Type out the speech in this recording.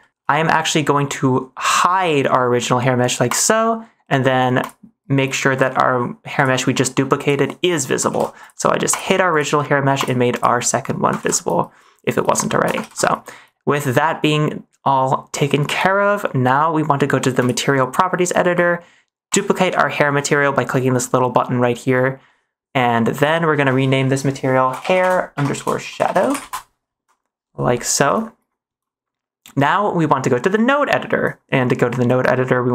I am actually going to hide our original hair mesh like so, and then make sure that our hair mesh we just duplicated is visible. So I just hid our original hair mesh and made our second one visible if it wasn't already. So with that being all taken care of, now we want to go to the material properties editor, duplicate our hair material by clicking this little button right here. And then we're going to rename this material hair_shadow, like so. Now we want to go to the node editor, and to go to the node editor, we